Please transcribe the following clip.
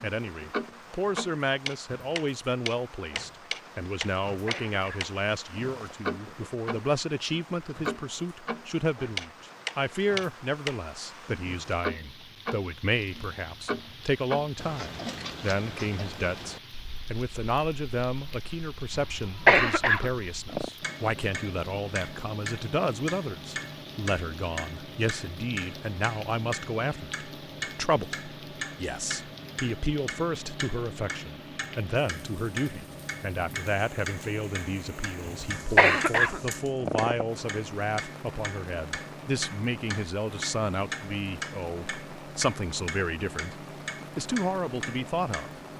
At any rate, poor Sir Magnus had always been well placed, and was now working out his last year or two before the blessed achievement of his pursuit should have been reached. I fear, nevertheless, that he is dying, though it may, perhaps, take a long time. Then came his debts, and with the knowledge of them, a keener perception of his imperiousness. Why can't you let all that come as it does with others? Letter gone. Yes, indeed, and now I must go after it. Trouble. Yes. He appealed first to her affection, and then to her duty. And after that, having failed in these appeals, he poured forth the full vials of his wrath upon her head. This making his eldest son out to be, something so very different, is too horrible to be thought of.